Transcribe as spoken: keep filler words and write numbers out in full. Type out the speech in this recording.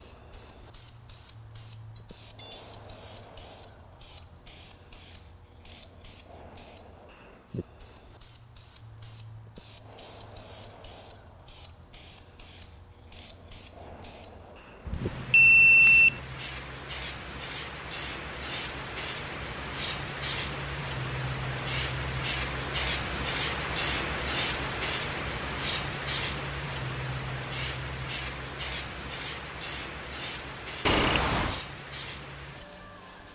(no speech)